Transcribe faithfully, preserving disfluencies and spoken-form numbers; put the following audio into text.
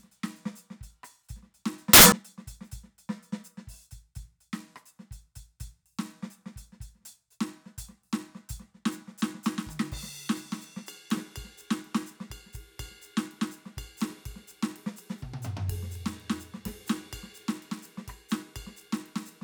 (no speech)